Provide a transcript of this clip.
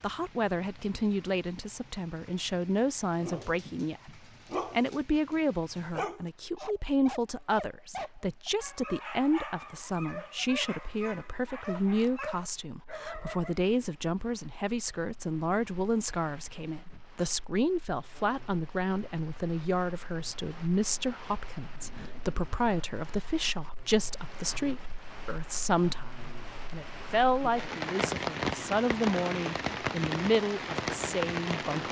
The hot weather had continued late into September and showed no signs of breaking yet, and it would be agreeable to her and acutely painful to others that just at the end of the summer she should appear in a perfectly new costume before the days of jumpers and heavy skirts and large woolen scarves came in. The screen fell flat on the ground, and within a yard of her stood Mr. Hopkins, the proprietor of the fish shop just up the street. Earth sometime, and it fell like Lucifer, the son of the morning, in the middle of the same bunker.